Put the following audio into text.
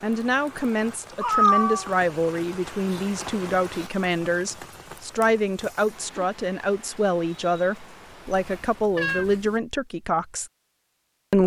And now commenced a tremendous rivalry between these two doughty commanders, striving to outstrut and outswell each other, like a couple of belligerent turkey cocks.